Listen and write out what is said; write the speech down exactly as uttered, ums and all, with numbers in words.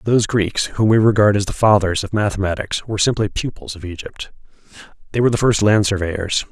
Those Greeks, whom we regard as the fathers of mathematics, were simply pupils of Egypt. They were the first land surveyors,